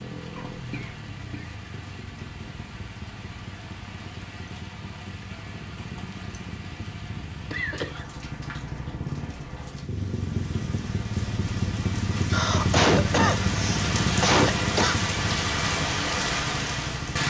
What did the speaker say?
(no speech)